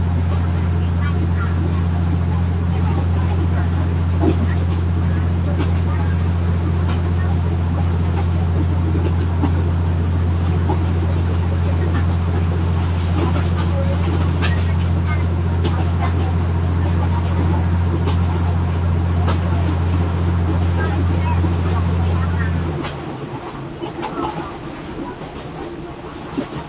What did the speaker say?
(no speech)